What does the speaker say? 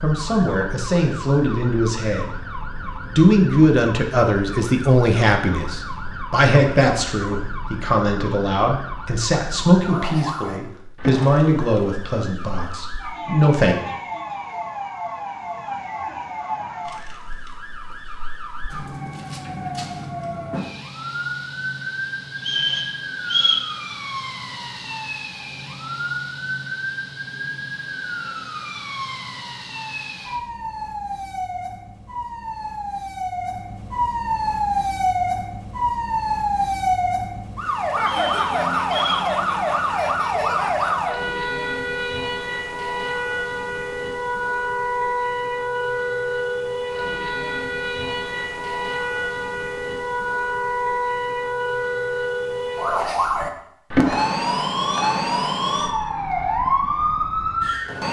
From somewhere, a saying floated into his head. Doing good unto others is the only happiness. By heck, that's true, he commented aloud, and sat smoking peacefully, his mind aglow with pleasant thoughts. No thank you.